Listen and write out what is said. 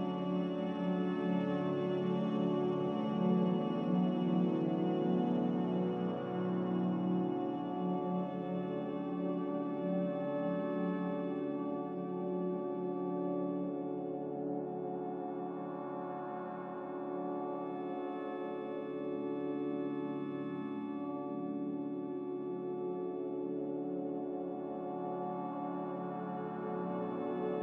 (no speech)